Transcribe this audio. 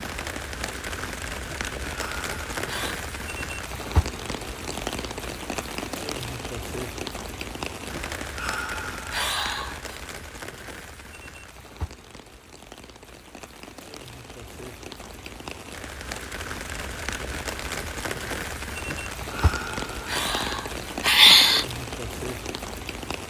(no speech)